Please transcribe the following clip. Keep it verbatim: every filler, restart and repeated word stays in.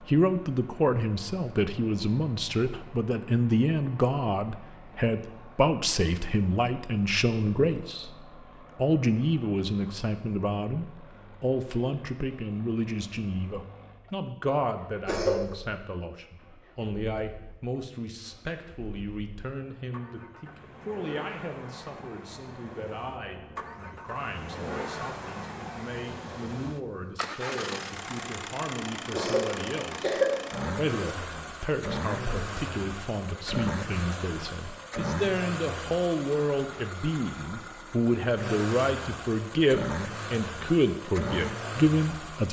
He wrote to the court himself that he was a monster, but that in the end God had vouchsafed him light and shown grace. All Geneva was in excitement about him, all philanthropic and religious Geneva. Not God that I don't accept the lotion, only I most respectfully return him the ticket. Surely I haven't suffered simply that I, my crimes and my sufferings, may manure the soil of the future harmony for somebody else. By the way, Turks are particularly fond of sweet things, they say. Is there in the whole world a being who would have the right to forgive and could forgive, given at